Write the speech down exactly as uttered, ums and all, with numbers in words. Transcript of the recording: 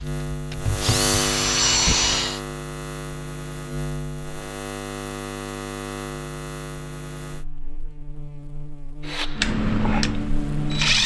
(no speech)